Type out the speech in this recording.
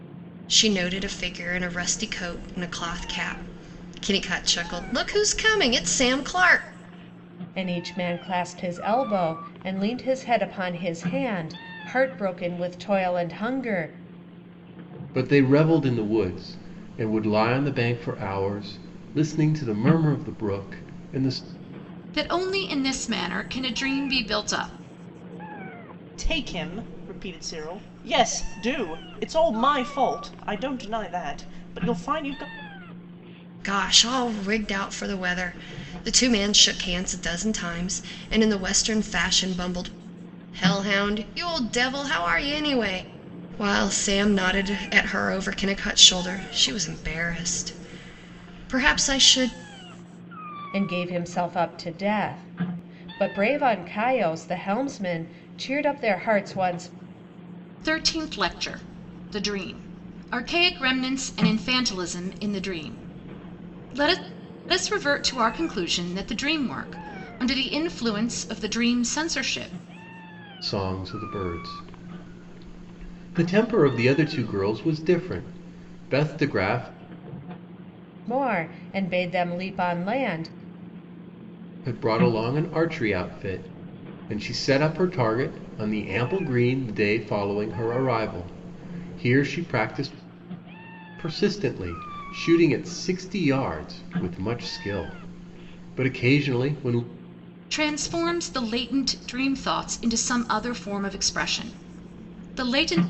She noted a figure in a rusty coat and a cloth cap. Kennicott chuckled. "Look who's coming! It's Sam Clark!" And each man clasped his elbow and leaned his head upon his hand, heartbroken with toil and hunger. But they reveled in the woods and would lie on the bank for hours, listening to the murmur of the brook and the... That only in this manner can a dream be built up. "Take him," repeated Cyril. "Yes, do. It's all my fault. I don't deny that. But you'll find you've got..." Gosh, all rigged out for the weather. The two men shook hands a dozen times, and in the Western fashion bumbled, "Hellhound, you old devil, how are you anyway?" While Sam nodded at her over Kennicott's shoulder, she was embarrassed. "Perhaps I should..." and gave himself up to death. But brave Ancaios, the helmsman, cheered up their hearts once. 13th Lecture. The Dream. Archaic Remnants and Infantilism in the Dream. Let us revert to our conclusion that the dream work, under the influence of the dream censorship. Songs of the Birds. The temper of the other two girls was different. Beth DeGraff more and bade them leap on land, had brought along an archery outfit, and she set up her target on the ample green the day following her arrival. Here she practiced persistently, shooting at 60 yards with much skill. But occasionally, when transforms the latent dream thoughts into some other form of expression. The latent